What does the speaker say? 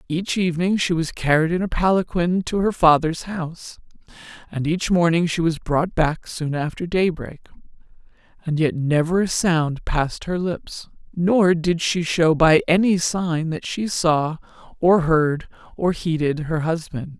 Each evening she was carried in a palanquin to her father's house, and each morning she was brought back soon after daybreak. And yet never a sound passed her lips, nor did she show by any sign that she saw or heard or heeded her husband.